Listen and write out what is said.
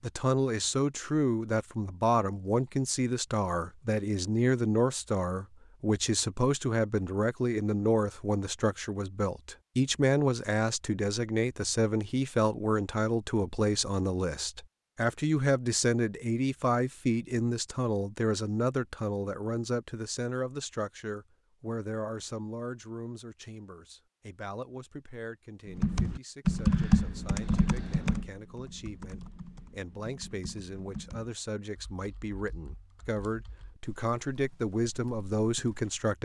The tunnel is so true that from the bottom one can see the star that is near the North Star, which is supposed to have been directly in the north when the structure was built. Each man was asked to designate the 7 he felt were entitled to a place on the list. After you have descended 85 feet in this tunnel, there is another tunnel that runs up to the center of the structure where there are some large rooms or chambers. A ballot was prepared containing 56 subjects of scientific and mechanical achievement and blank spaces in which other subjects might be written, discovered to contradict the wisdom of those who constructed